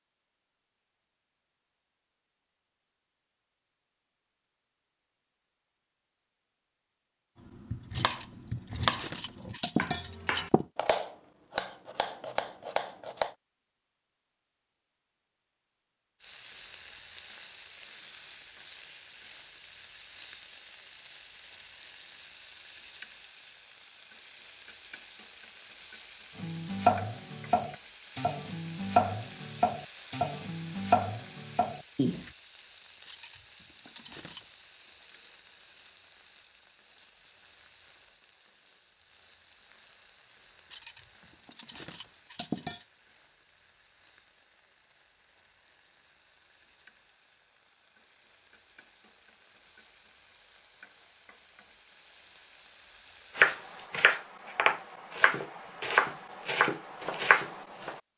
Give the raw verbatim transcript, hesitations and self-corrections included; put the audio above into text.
(no speech)